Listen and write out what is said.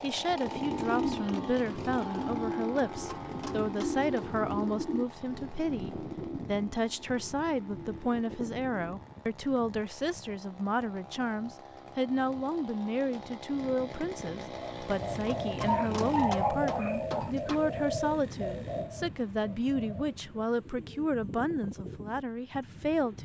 He shed a few drops from the bitter fountain over her lips, though the sight of her almost moved him to pity, then touched her side with the point of his arrow. Her 2 elder sisters of moderate charms had now long been married to 2 royal princes, but Psyche in her lonely apartment deplored her solitude, sick of that beauty which, while it procured abundance of flattery, had failed